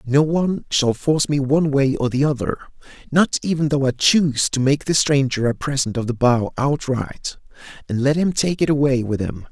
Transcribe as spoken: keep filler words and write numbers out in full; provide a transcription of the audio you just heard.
No one shall force me one way or the other, not even though I choose to make the stranger a present of the bow outright, and let him take it away with him